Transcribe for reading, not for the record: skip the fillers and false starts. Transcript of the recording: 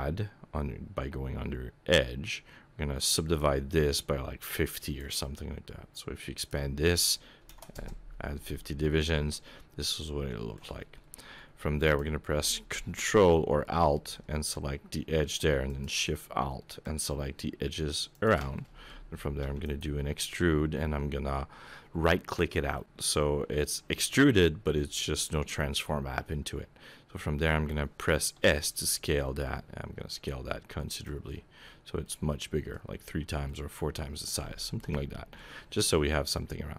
by going under edge. We're going to subdivide this by like 50 or something like that. So if you expand this and add 50 divisions, this is what it looks like. From there, we're going to press Control or Alt and select the edge there, and then Shift Alt and select the edges around. And from there, I'm going to do an extrude, and I'm going to right click it out. So it's extruded, but it's just no transform happened to it. So from there, I'm going to press S to scale that. I'm going to scale that considerably, so it's much bigger, like 3 times or 4 times the size, something like that, just so we have something around.